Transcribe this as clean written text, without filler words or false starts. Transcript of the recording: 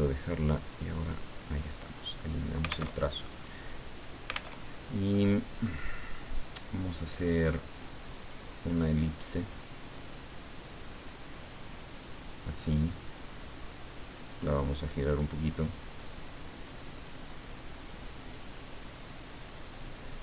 dejarla y ahora ahí estamos, eliminamos el trazo y vamos a hacer una elipse así, la vamos a girar un poquito